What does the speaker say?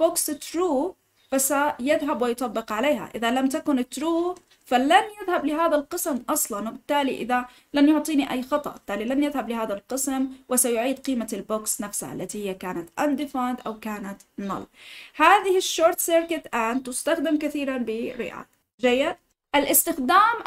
box true فسيذهب ويطبق عليها. إذا لم تكن true فلن يذهب لهذا القسم أصلا، وبالتالي إذا لن يعطيني أي خطأ، بالتالي لن يذهب لهذا القسم وسيعيد قيمة البوكس نفسها التي هي كانت undefined أو كانت null. هذه الشورت سيركت AND تستخدم كثيرا برياكت. جيد. الاستخدام